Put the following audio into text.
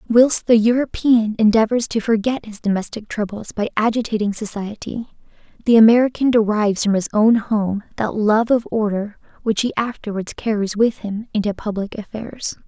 whilst the European endeavors to forget his domestic troubles by agitating society, the American derives from his own home that love of order which he afterwards carries with him into public affairs.